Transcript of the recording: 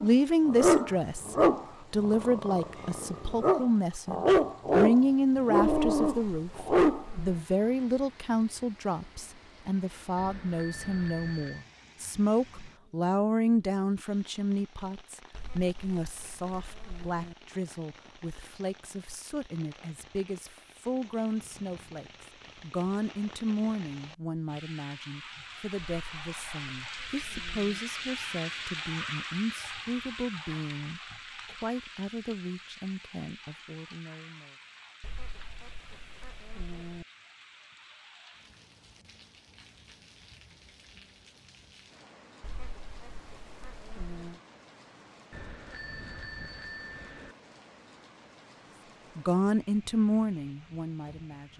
Leaving this address, delivered like a sepulchral message, ringing in the rafters of the roof, the very little council drops, and the fog knows him no more. Smoke lowering down from chimney pots, making a soft black drizzle with flakes of soot in it as big as full-grown snowflakes, gone into mourning, one might imagine, for the death of the sun. She supposes herself to be an inscrutable being, quite out of the reach and ken of ordinary mortals. Gone into mourning, one might imagine.